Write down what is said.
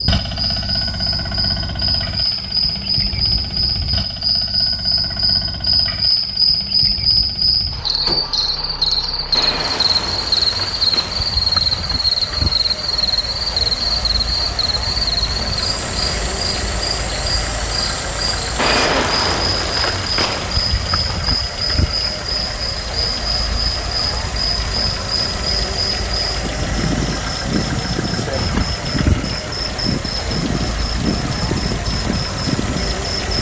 (no speech)